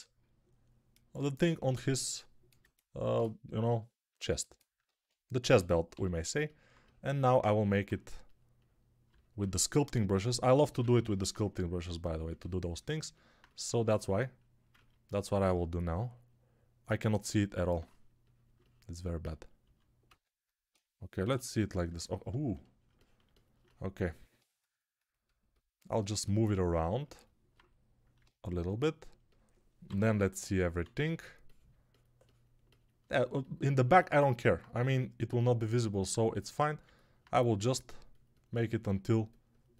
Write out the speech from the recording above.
the thing on his, you know, chest. The chest belt, we may say. And now I will make it with the sculpting brushes. I love to do it with the sculpting brushes, by the way, to do those things. So that's why. That's what I will do now. I cannot see it at all. It's very bad. Okay, let's see it like this. Oh, ooh. Okay. I'll just move it around a little bit. Then let's see everything. In the back, I don't care. I mean, it will not be visible, so it's fine. I will just make it until